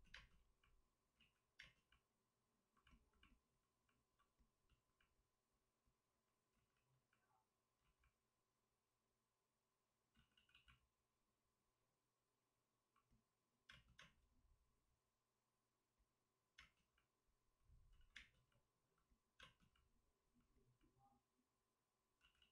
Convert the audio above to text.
(no speech)